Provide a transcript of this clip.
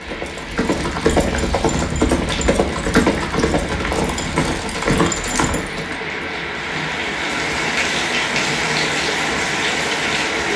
(no speech)